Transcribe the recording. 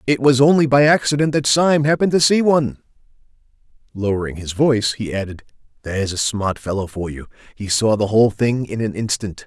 It was only by accident that Syme happened to see one." Lowering his voice, he added, "There's a smart fellow for you. He saw the whole thing in an instant.